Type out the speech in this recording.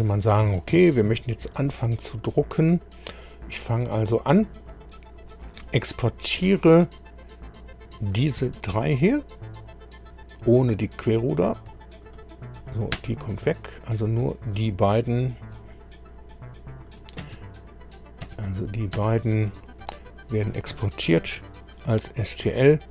Kann man sagen, okay, wir möchten jetzt anfangen zu drucken. Ich fange also an, exportiere diese 3 hier, ohne die Querruder. So, die kommt weg, also nur die beiden. Also die beiden werden exportiert als STL